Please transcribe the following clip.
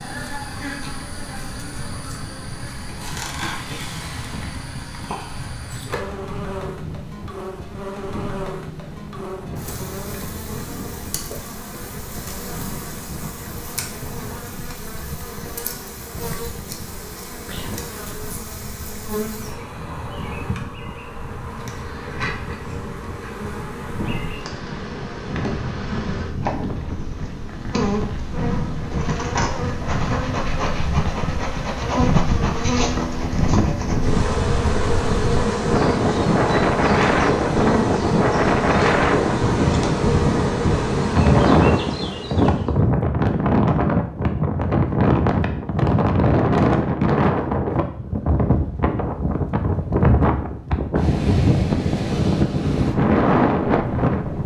(no speech)